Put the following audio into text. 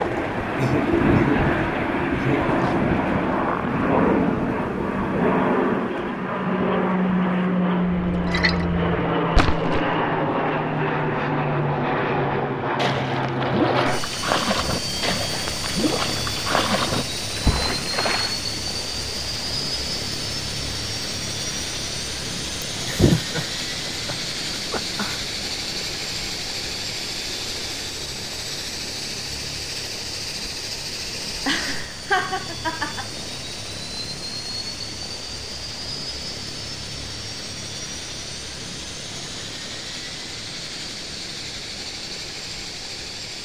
(no speech)